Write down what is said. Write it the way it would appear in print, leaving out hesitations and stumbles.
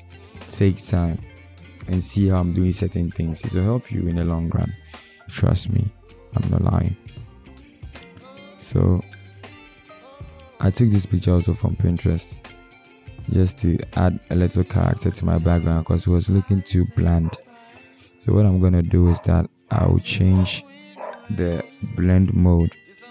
take time and see how I'm doing certain things. It will help you in the long run. Trust me, I'm not lying. So I took this picture also from Pinterest just to add a little character to my background because it was looking too bland. So what I'm gonna do is that I'll change the blend mode